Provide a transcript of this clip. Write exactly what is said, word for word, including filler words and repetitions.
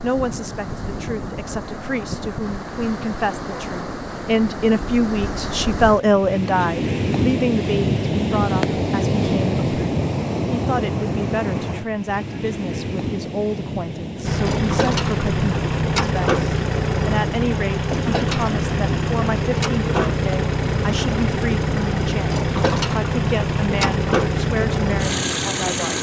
No one suspected the truth except a priest to whom the queen confessed the truth, and in a few weeks she fell ill and died, leaving the baby to be brought up as became a prince. He thought it would be better to transact business with his old acquaintance, so he sent for Pepita to dispense, and at any rate he could promise that for my fifteenth birthday I should be freed from the enchantment, if I could get a man who would swear to marry me as I was.